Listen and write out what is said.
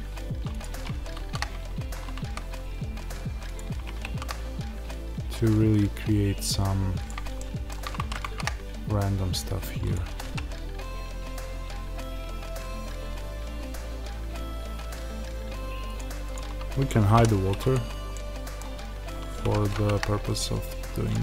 to really create some random stuff here. We can hide the water for the purpose of doing